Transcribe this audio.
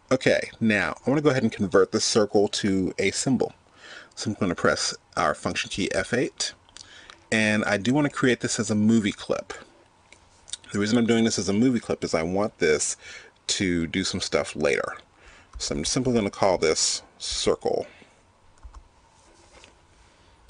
Okay, now I want to go ahead and convert the circle to a symbol. So I'm going to press our function key F8, and I do want to create this as a movie clip. The reason I'm doing this as a movie clip is I want this to do some stuff later. So I'm simply going to call this circle.